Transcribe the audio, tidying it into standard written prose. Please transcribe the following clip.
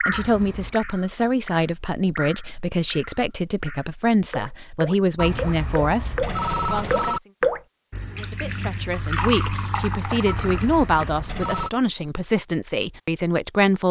and she told me to stop on the Surrey side of Putney Bridge because she expected to pick up a friend, sir. Well, he was waiting there for us. While confessing it was a bit treacherous and weak, she proceeded to ignore Baldos with astonishing persistency, in which Grenfell